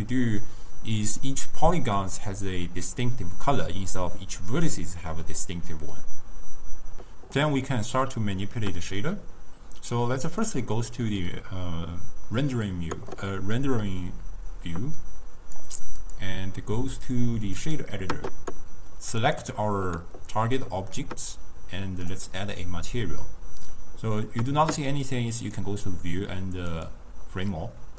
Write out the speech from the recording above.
do is each polygon has a distinctive color instead of each vertices have a distinctive one. Then we can start to manipulate the shader. So let's firstly go to the rendering view, and it goes to the shader editor. Select our target objects and let's add a material. So you do not see anything, you can go to view and frame all.